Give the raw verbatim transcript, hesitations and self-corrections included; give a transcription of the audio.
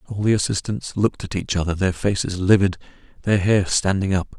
All the assistants looked at each other, their faces livid, their hair standing up.